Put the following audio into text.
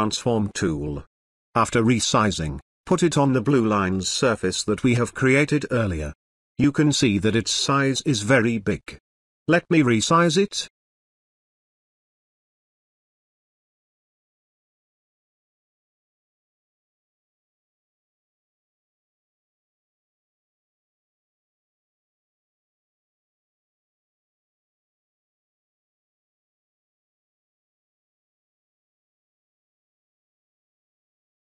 transform tool. After resizing, put it on the blue line's surface that we have created earlier. You can see that its size is very big. Let me resize it.